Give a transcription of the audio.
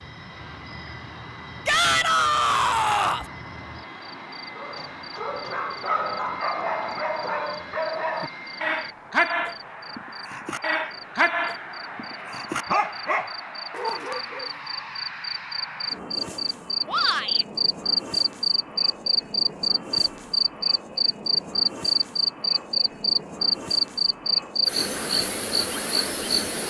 Get off! Cut! Cut! Why?